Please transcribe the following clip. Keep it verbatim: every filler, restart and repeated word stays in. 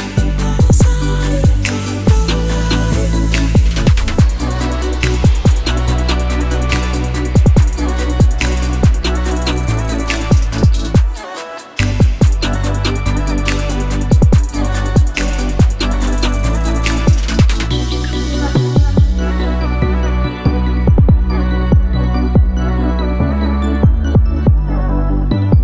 (no speech)